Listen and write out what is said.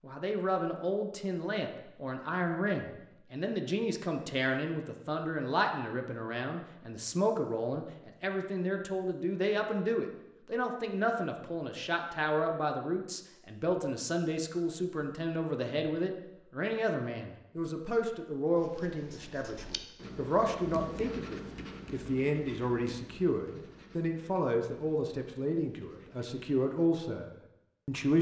while they rub an old tin lamp or an iron ring, and then the genies come tearing in with the thunder and lightning a-ripping around and the smoke a-rolling, and everything they're told to do, they up and do it. They don't think nothing of pulling a shot tower up by the roots and belting a Sunday school superintendent over the head with it, or any other man. There was a post at the Royal Printing Establishment. Gavroche did not think of it. If the end is already secured, then it follows that all the steps leading to it are secured also. Intuition